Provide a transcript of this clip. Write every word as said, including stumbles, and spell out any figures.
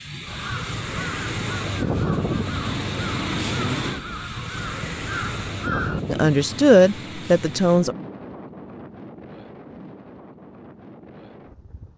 Understood that the tones